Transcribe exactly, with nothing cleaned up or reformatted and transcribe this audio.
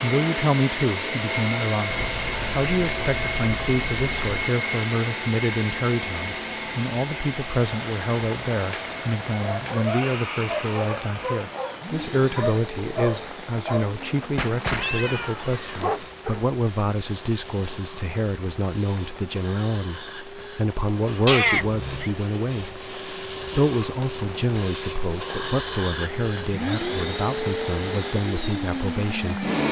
Will you tell me, too?" he became ironic. "How do you expect to find clues of this sort here for a murder committed in Tarrytown, when all the people present were held out there and examined, when we are the first to arrive back here?" This irritability is, as you know, chiefly directed to political questions. But what were Varus's discourses to Herod was not known to the generality, and upon what words it was that he went away. Though it was also generally supposed that whatsoever Herod did afterward about his son was done with his approbation.